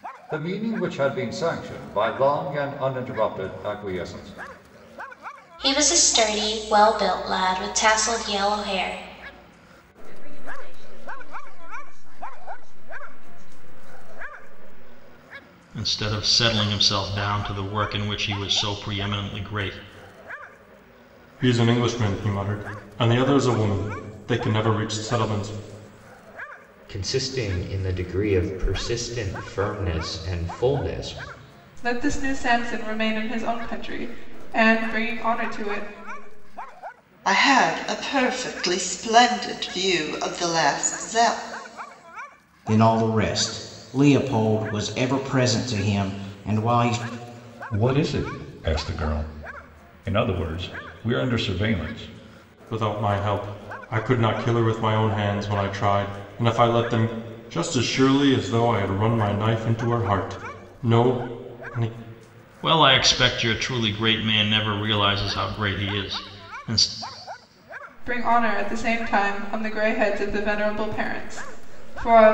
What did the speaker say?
The meaning which had been sanctioned by long and uninterrupted acquiescence. He was a sturdy, well-built lad with tousled yellow hair. Instead of settling himself down to the work in which he was so preeminently great. He's an Englishman, he muttered, and the other is a woman. They can never reach settlement. Consisting in the degree of persistent firmness and fullness. Let this new Samson remain in his own country, and bringing honor to it. I had a perfectly splendid view of the last Zepp. In all the rest, Leopold was ever present to him, and while he... What is it? Asked the girl. In other words, we are under surveillance. Without my help, I could not kill her with my own hands when I tried, and if I let them, just as surely as though I had run my knife into her heart. No, Well, I expect your truly great man never realizes how great he is. Bring honor at the same time on the grey heads of the venerable parents. For